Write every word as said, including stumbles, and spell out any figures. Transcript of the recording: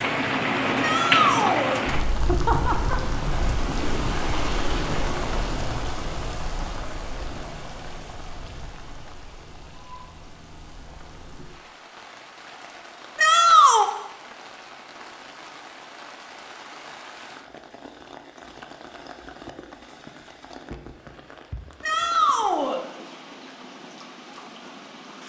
(no speech)